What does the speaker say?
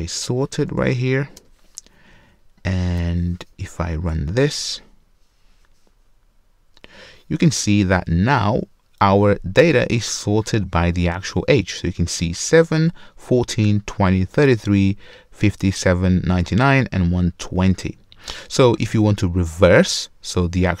sorted right here. And if I run this, you can see that now our data is sorted by the actual age. So you can see 7, 14, 20, 33, 57, 99, and 120. So if you want to reverse, so the